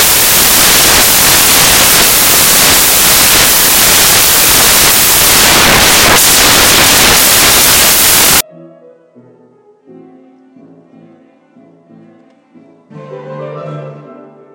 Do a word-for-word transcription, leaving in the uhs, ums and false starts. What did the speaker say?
(no speech)